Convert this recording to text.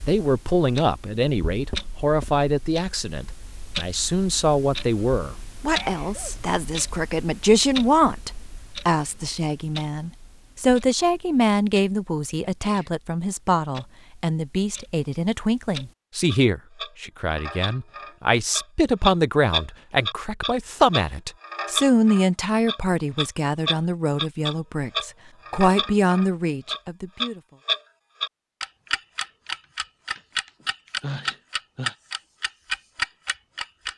They were pulling up, at any rate, horrified at the accident. I soon saw what they were. "What else does this crooked magician want?" asked the Shaggy Man. So the Shaggy Man gave the Woozy a tablet from his bottle, and the beast ate it in a twinkling. "See here," she cried again. "I spit upon the ground and crack my thumb at it." Soon the entire party was gathered on the road of yellow bricks, quite beyond the reach of the beautiful...